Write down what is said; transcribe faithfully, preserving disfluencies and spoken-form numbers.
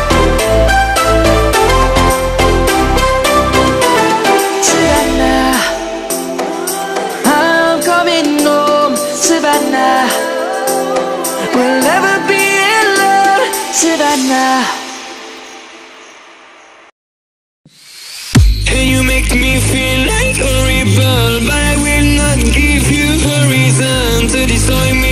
Savannah, I'm coming home, Savannah. We'll never be alone, Savannah. Hey, you make me feel like a rebel, but I will not give you a reason to destroy me.